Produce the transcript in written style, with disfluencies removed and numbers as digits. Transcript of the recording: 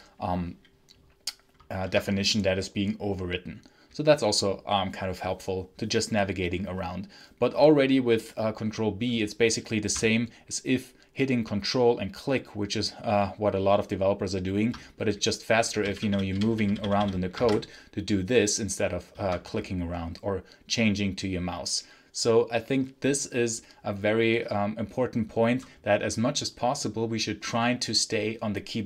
definition that is being overwritten. So that's also kind of helpful to just navigating around. But already with Control B, it's basically the same as if hitting Control and click, which is what a lot of developers are doing, but it's just faster if you're moving around in the code to do this instead of clicking around or changing to your mouse. So I think this is a very important point, that as much as possible we should try to stay on the keyboard